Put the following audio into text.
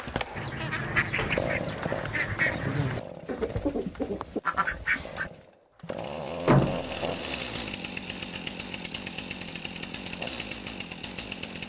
(no speech)